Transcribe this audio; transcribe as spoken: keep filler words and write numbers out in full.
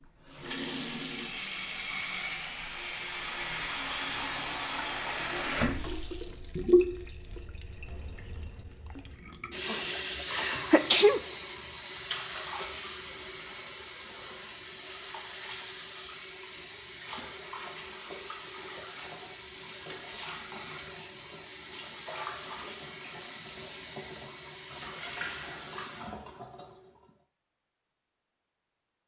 Achoo!